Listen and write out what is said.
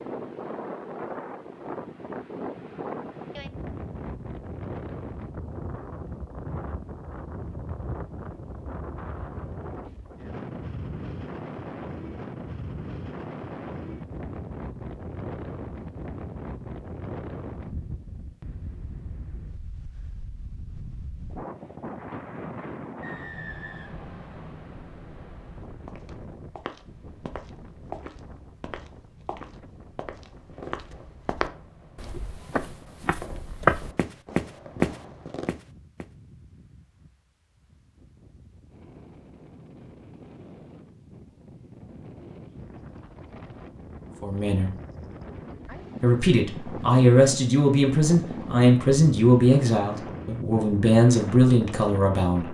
For manner. I repeated, I arrested, you will be imprisoned. I imprisoned, you will be exiled. The woven bands of brilliant color are bound.